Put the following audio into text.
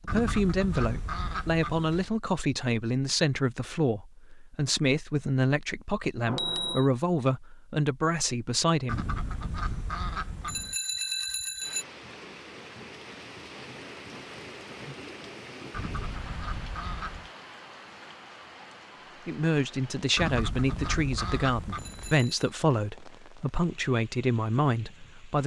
A perfumed envelope lay upon a little coffee table in the centre of the floor, and Smith, with an electric pocket lamp, a revolver, and a brassey beside him. It merged into the shadows beneath the trees of the garden. Events that followed are punctuated in my mind